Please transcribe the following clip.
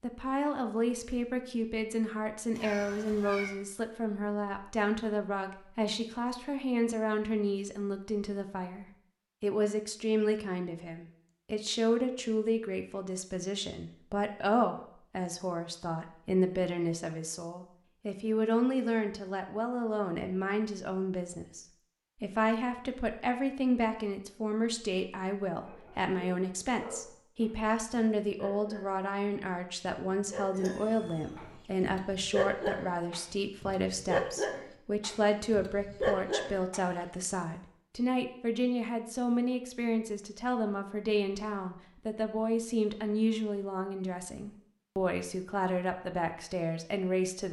The pile of lace paper cupids and hearts and arrows and roses slipped from her lap down to the rug as she clasped her hands around her knees and looked into the fire. It was extremely kind of him. It showed a truly grateful disposition. But oh, as Horace thought, in the bitterness of his soul, if he would only learn to let well alone and mind his own business. If I have to put everything back in its former state, I will, at my own expense. He passed under the old wrought-iron arch that once held an oil lamp, and up a short but rather steep flight of steps, which led to a brick porch built out at the side. Tonight, Virginia had so many experiences to tell them of her day in town that the boys seemed unusually long in dressing. Boys who clattered up the back stairs and raced to